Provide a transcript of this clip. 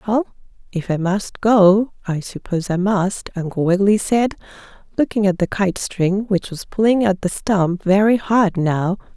"Well, if I must go, I suppose I must," Uncle Wiggily said, looking at the kite string, which was pulling at the stump very hard now